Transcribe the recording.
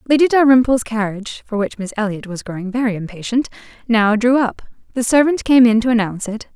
Lady Dalrymple's carriage, for which Miss Elliot was growing very impatient, now drew up. The servant came in to announce it,